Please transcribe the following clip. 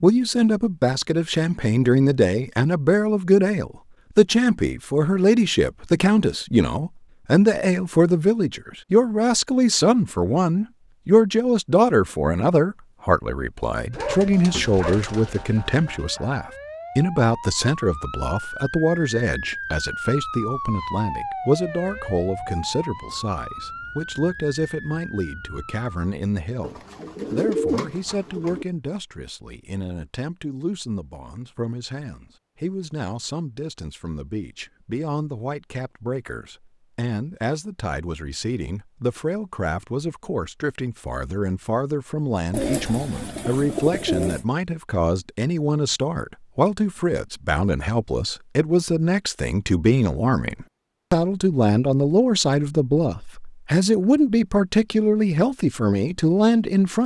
Will you send up a basket of champagne during the day and a barrel of good ale? The champy for her ladyship, the countess, you know, and the ale for the villagers. Your rascally son for one, your jealous daughter for another, Hartley replied, shrugging his shoulders with a contemptuous laugh. In about the center of the bluff, at the water's edge, as it faced the open Atlantic, was a dark hole of considerable size, which looked as if it might lead to a cavern in the hill. Therefore, he set to work industriously in an attempt to loosen the bonds from his hands. He was now some distance from the beach, beyond the white-capped breakers, and, as the tide was receding, the frail craft was of course drifting farther and farther from land each moment, a reflection that might have caused anyone a start, while to Fritz, bound and helpless, it was the next thing to being alarming. Paddle to land on the lower side of the bluff, as it wouldn't be particularly healthy for me to land in front